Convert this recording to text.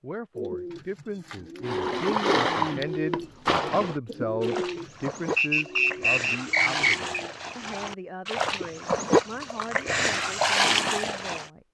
Wherefore, differences in the things apprehended are of themselves differences of the opposite. I have the other three. My heart is simple from my good boy.